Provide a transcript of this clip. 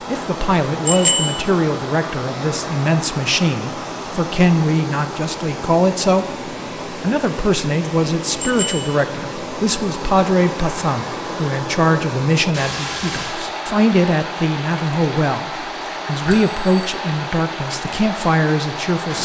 If the pilot was the material director of this immense machine, for can we not justly call it so? Another personage was its spiritual director. This was Padre Passanha, who had charge of the mission at Iquitos. Find it at the Navajo Well. As we approach in the darkness, the campfire is a cheerful